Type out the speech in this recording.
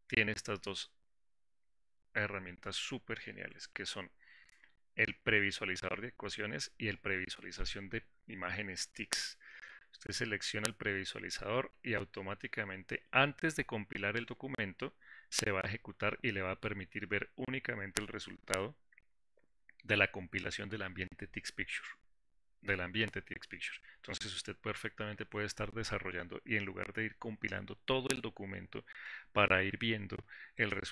tiene estas dos herramientas súper geniales, que son el previsualizador de ecuaciones y el previsualización de imágenes TICS. Usted selecciona el previsualizador y automáticamente, antes de compilar el documento, se va a ejecutar y le va a permitir ver únicamente el resultado de la compilación del ambiente TICS Picture. Entonces usted perfectamente puede estar desarrollando y en lugar de ir compilando todo el documento para ir viendo el resultado